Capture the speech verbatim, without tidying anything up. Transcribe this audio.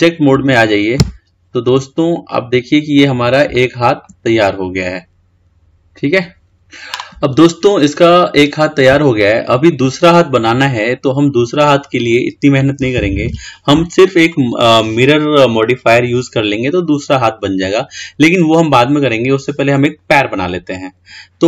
Object mode में आ जाइए। तो दोस्तों आप देखिए कि ये हमारा एक हाथ तैयार हो गया है। ठीक है, अब दोस्तों इसका एक हाथ तैयार हो गया है। अभी दूसरा हाथ बनाना है, तो हम दूसरा हाथ के लिए इतनी मेहनत नहीं करेंगे, हम सिर्फ एक मिरर मॉडिफायर यूज कर लेंगे तो दूसरा हाथ बन जाएगा। लेकिन वो हम बाद में करेंगे, उससे पहले हम एक पैर बना लेते हैं। तो